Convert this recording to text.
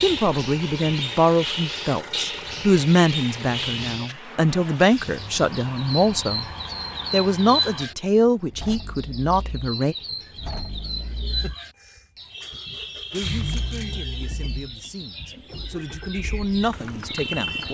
Improbably, he began to borrow from Phelps, who was Manton's backer now, until the banker shut down him also. There was not a detail which he could not have arranged. Will you superintend the assembly of the scenes, so that you can be sure nothing is taken out?